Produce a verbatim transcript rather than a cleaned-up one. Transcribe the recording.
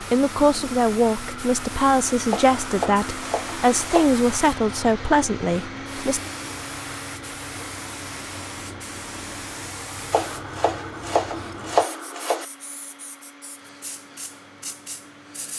In the course of their walk, Mister Palliser suggested that, as things were settled so pleasantly, Mister